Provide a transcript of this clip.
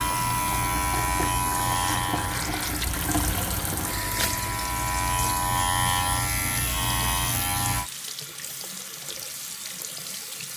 (no speech)